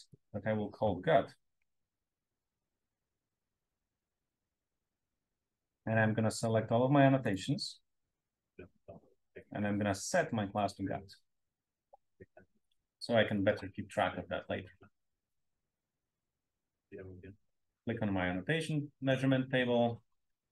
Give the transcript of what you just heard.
that I will call gut. And I'm going to select all of my annotations. And I'm going to set my class to gut. So I can better keep track of that later. Click on my annotation measurement table.